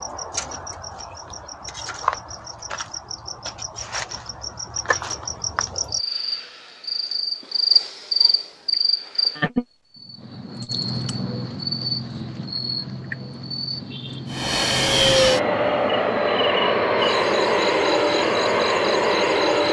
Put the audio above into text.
(no speech)